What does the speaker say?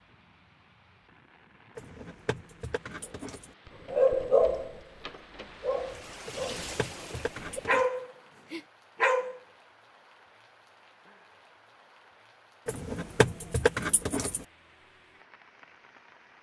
(no speech)